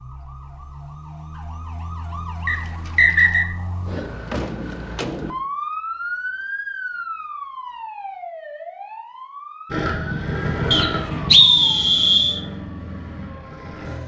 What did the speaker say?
(no speech)